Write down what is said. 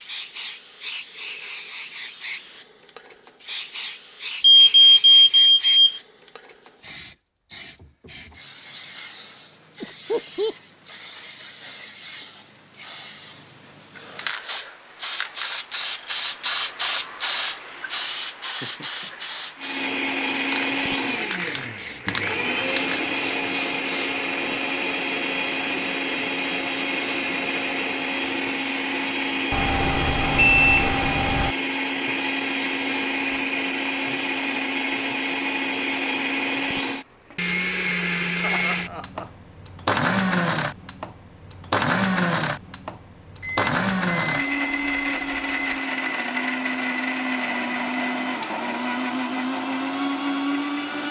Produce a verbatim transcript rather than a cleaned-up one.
(no speech)